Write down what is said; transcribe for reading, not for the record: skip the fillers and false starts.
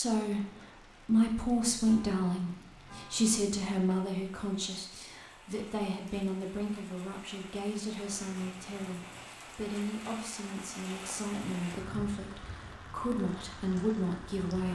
So, my poor sweet darling, she said to her mother, who, conscious that they had been on the brink of a rupture, gazed at her son with terror, but in the obstinacy and excitement of the conflict could not and would not give way.